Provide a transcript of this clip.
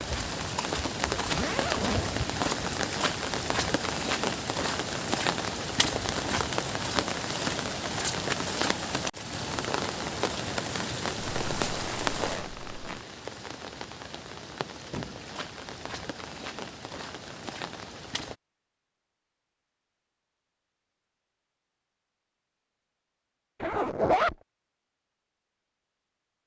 (no speech)